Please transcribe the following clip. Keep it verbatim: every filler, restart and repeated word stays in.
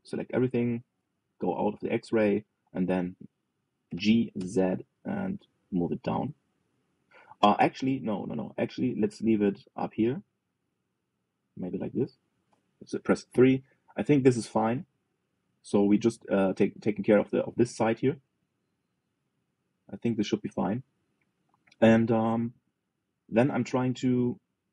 select everything, go out of the X-ray, and then G, Z, and move it down. Uh, actually, no, no, no. Actually, let's leave it up here. Maybe like this. So press three. I think this is fine. So we just uh, take taking care of the of this side here. I think this should be fine. And um, then I'm trying to